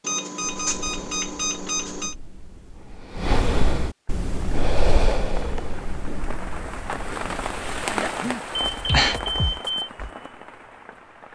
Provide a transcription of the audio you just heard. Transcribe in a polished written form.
(no speech)